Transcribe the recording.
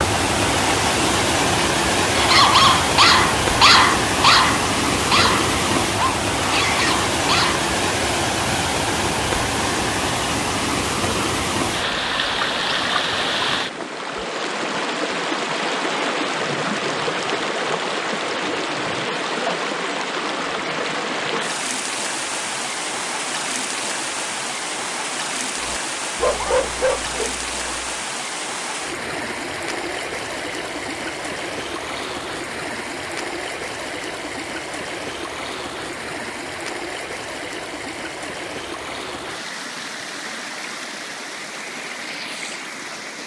(no speech)